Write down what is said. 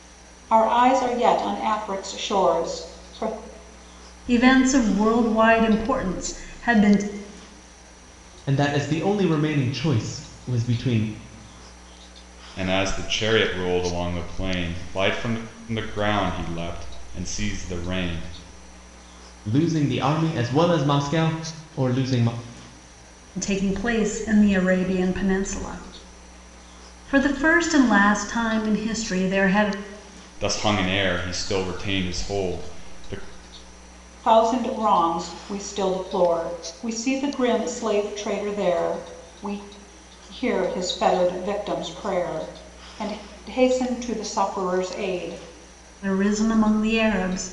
Our eyes are yet on Afric's shores, for events of worldwide importance had been... And that as the only remaining choice was between... And as the chariot rolled along the plain, light from the ground he leapt, and seized the rein. Losing the army as well as Moscow, or losing taking place in the Arabian Peninsula. For the first and last time in history there had... Thus hung in air, he still retained his hold. The 1,000 wrongs we still deplore. We see the grim slave trader there. We hear his fettered victim's prayer, and hasten to the sufferer's aid. Arisen among the Arabs